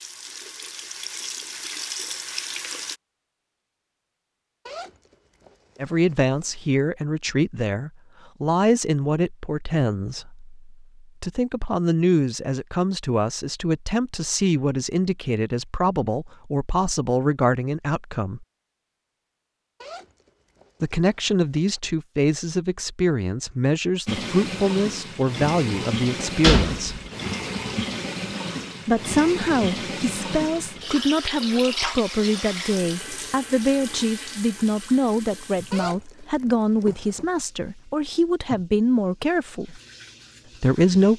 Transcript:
Every advance here and retreat there lies in what it portends. To think upon the news as it comes to us is to attempt to see what is indicated as probable or possible regarding an outcome. The connection of these two phases of experience measures the fruitfulness or value of the experience. But somehow his spells could not have worked properly that day, as the bear chief did not know that Redmouth had gone with his master, or he would have been more careful. There is no